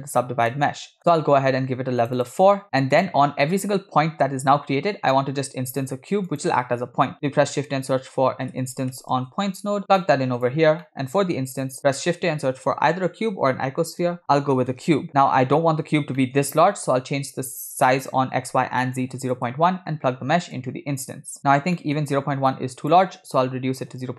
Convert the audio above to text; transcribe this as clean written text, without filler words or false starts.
subdivide mesh. So I'll go ahead and give it a level of 4, and then on every single point that is now created, I want to just instance a cube which will act as a point. We press Shift and search for an instance on points node, plug that in over here, and for the instance, press Shift and search for either a cube or an icosphere. I'll go with a cube. Now I don't want the cube to be this large, so I'll change the size on X, Y, and Z to 0.1 and plug the mesh into the instance. Now I think even 0.1 is too large, so I'll reduce it to 0.5.